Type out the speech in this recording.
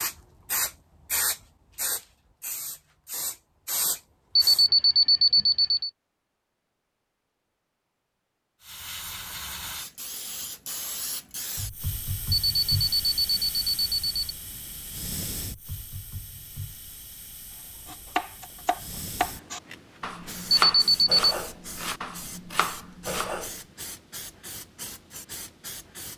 (no speech)